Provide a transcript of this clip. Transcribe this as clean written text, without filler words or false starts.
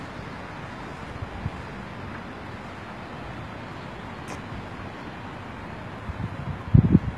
(no speech)